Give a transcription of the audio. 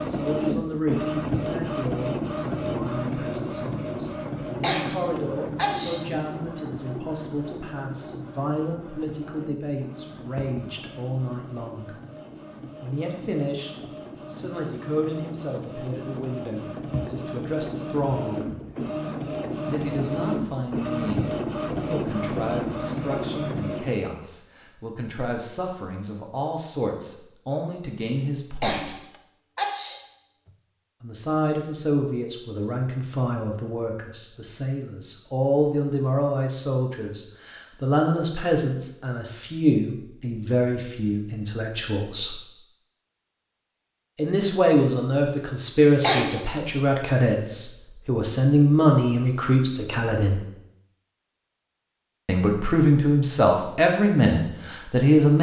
Soldiers on the roof keeping their heels and singing rhyming Christmas songs. In this corridor, so jammed that it was impossible to pass, violent political debates raged all night long. When he had finished, suddenly Dakonin himself appeared at the window, as if to address the throng. And if he does not find peace, he will contrive destruction and chaos, will contrive sufferings of all sorts, only to gain his point. On the side of the Soviets were the rank and file of the workers, the sailors, all the undemoralized soldiers, the landless peasants, and a very few intellectuals. In this way was unearthed the conspiracy of the Petrograd cadets, who were sending money and recruits to Kaledin, but proving to himself every minute that he is a